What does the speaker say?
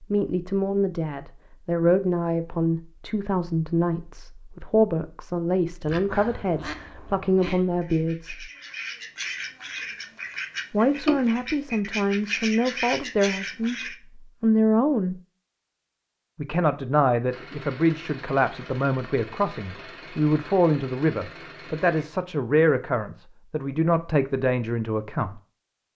Meetly to mourn the dead there rode nigh upon 2,000 knights, with hauberks unlaced and uncovered heads plucking upon their beards. Wives are unhappy sometimes from no fault of their husbands, from their own. We cannot deny that if a bridge should collapse at the moment we are crossing, we would fall into the river, but that is such a rare occurrence that we do not take the danger into account.